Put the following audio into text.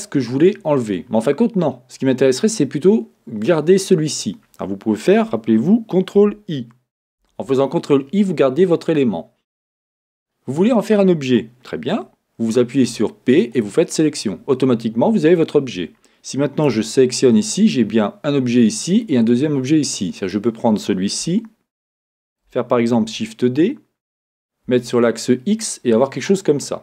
ce que je voulais enlever. Mais en fin de compte, non. Ce qui m'intéresserait, c'est plutôt garder celui-ci. Alors vous pouvez faire, rappelez-vous, CTRL-I. En faisant CTRL-I, vous gardez votre élément. Vous voulez en faire un objet. Très bien. Vous appuyez sur P et vous faites sélection. Automatiquement, vous avez votre objet. Si maintenant je sélectionne ici, j'ai bien un objet ici et un deuxième objet ici. Je peux prendre celui-ci, faire par exemple Shift D, mettre sur l'axe X et avoir quelque chose comme ça.